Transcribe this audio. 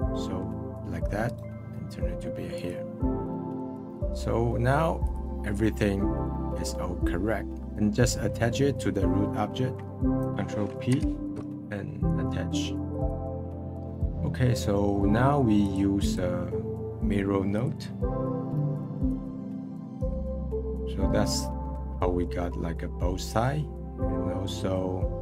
So like that, and turn it to be here. So now everything is all correct, and just attach it to the root object. Ctrl P and attach. Okay, so now we use a mirror node. So that's how we got like a both side, and also